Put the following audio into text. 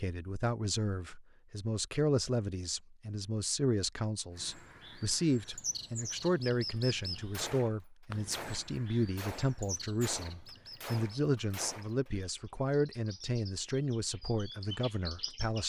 reciprocated without reserve his most careless levities and his most serious counsels, received an extraordinary commission to restore in its pristine beauty the Temple of Jerusalem, and the diligence of Alypius required and obtained the strenuous support of the governor of Palestine.